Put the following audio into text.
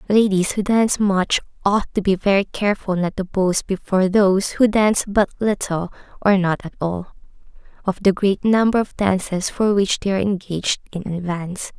Ladies who dance much ought to be very careful not to boast before those who dance but little or not at all, of the great number of dances for which they are engaged in advance.